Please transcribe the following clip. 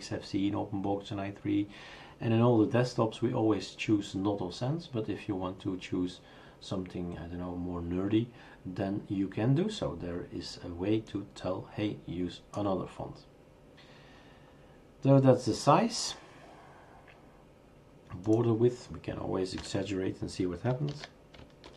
XFCE and OpenBox and i3, and in all the desktops we always choose NotoSense, but if you want to choose something, I don't know, more nerdy, then you can do so. There is a way to tell, hey, use another font. So that's the size. Border width, we can always exaggerate and see what happens.